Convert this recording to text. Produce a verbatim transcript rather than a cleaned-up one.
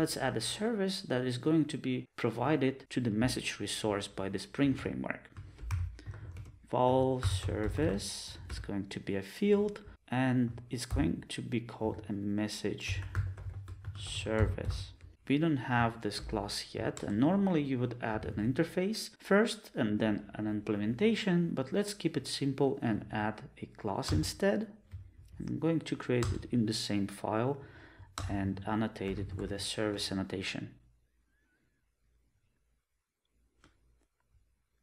Let's add a service that is going to be provided to the message resource by the Spring Framework. Vol service is going to be a field, and it's going to be called a message service. We don't have this class yet, and normally you would add an interface first and then an implementation, but let's keep it simple and add a class instead. I'm going to create it in the same file and annotate it with a service annotation.